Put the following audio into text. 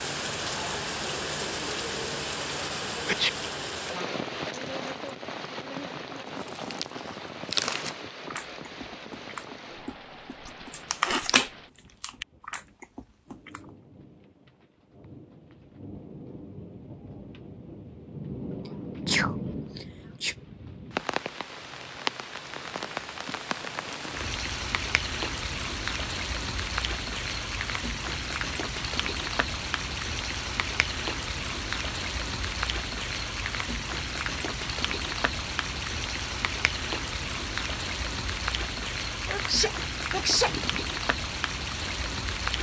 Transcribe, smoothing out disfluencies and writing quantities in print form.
Look shit.